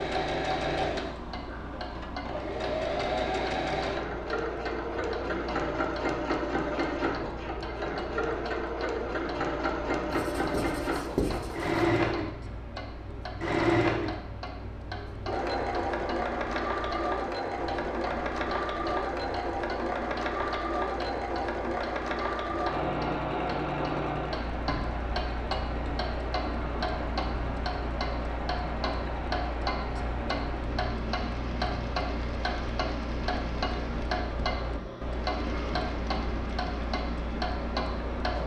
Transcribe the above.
(no speech)